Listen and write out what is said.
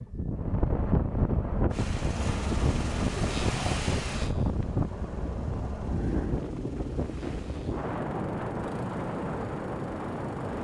(no speech)